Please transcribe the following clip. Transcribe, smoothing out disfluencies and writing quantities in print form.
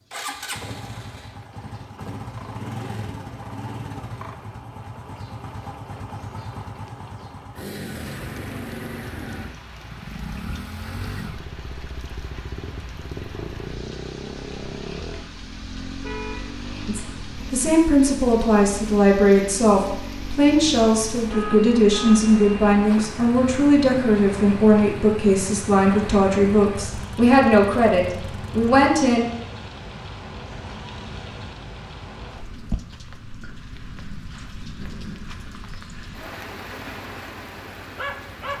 The same principle applies to the library itself. Plain shelves filled with good editions and good bindings are more truly decorative than ornate bookcases lined with tawdry books. We had no credit. We went in.